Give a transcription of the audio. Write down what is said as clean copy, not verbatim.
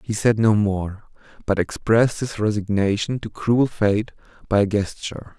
He said no more, but expressed his resignation to cruel fate by a gesture.